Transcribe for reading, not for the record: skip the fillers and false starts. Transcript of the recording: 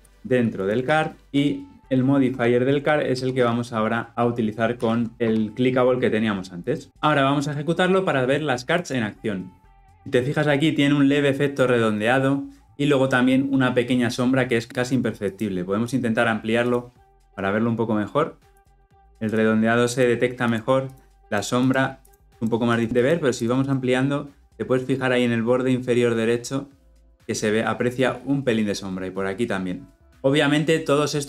dentro del card y el modifier del card es el que vamos ahora a utilizar con el clickable que teníamos antes. Ahora vamos a ejecutarlo para ver las cards en acción. Si te fijas aquí tiene un leve efecto redondeado y luego también una pequeña sombra que es casi imperceptible. Podemos intentar ampliarlo para verlo un poco mejor. El redondeado se detecta mejor, la sombra es un poco más difícil de ver, pero si vamos ampliando te puedes fijar ahí en el borde inferior derecho que se aprecia un pelín de sombra y por aquí también. Obviamente todos estos